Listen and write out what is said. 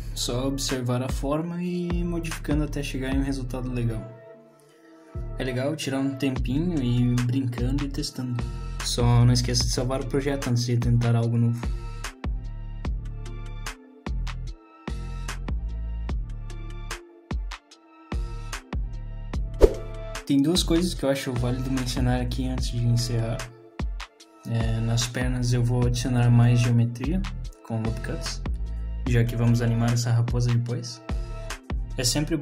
Só observar a forma e modificando até chegar em um resultado legal. É legal tirar um tempinho e ir brincando e testando. Só não esqueça de salvar o projeto antes de tentar algo novo. Tem duas coisas que eu acho válido mencionar aqui antes de encerrar. Nas pernas eu vou adicionar mais geometria com loop cuts, já que vamos animar essa raposa depois. É sempre